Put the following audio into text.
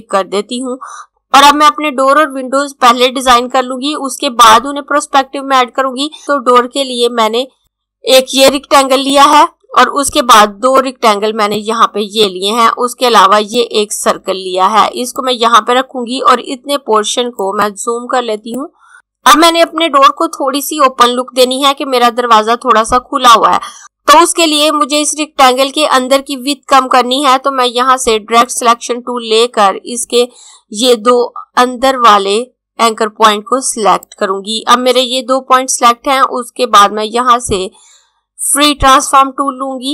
कर देती हूँ। और अब मैं अपने डोर और विंडोज पहले डिजाइन कर लूंगी, उसके बाद उन्हें प्रोस्पेक्टिव में ऐड करूंगी। तो डोर के लिए मैंने एक ये रेक्टेंगल लिया है और उसके बाद 2 रेक्टेंगल मैंने यहाँ पे ये लिए हैं, उसके अलावा ये एक सर्कल लिया है, इसको मैं यहाँ पे रखूंगी और इतने पोर्शन को मैं जूम कर लेती हूँ। अब मैंने अपने डोर को थोड़ी सी ओपन लुक देनी है कि मेरा दरवाजा थोड़ा सा खुला हुआ है, तो उसके लिए मुझे इस रेक्टेंगल के अंदर की विड्थ कम करनी है। तो मैं यहाँ से डायरेक्ट सिलेक्शन टूल लेकर इसके ये 2 अंदर वाले एंकर पॉइंट को सिलेक्ट करूंगी। अब मेरे ये 2 पॉइंट सिलेक्ट हैं, उसके बाद मैं यहाँ से फ्री ट्रांसफॉर्म टूल लूंगी